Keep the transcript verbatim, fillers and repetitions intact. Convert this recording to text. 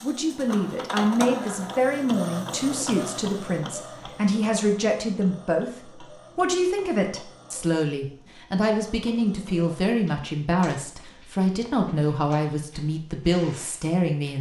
Would you believe it? I made this very morning two suits to the prince, and he has rejected them both. What do you think of it? Slowly, and I was beginning to feel very much embarrassed, for I did not know how I was to meet the bills staring me in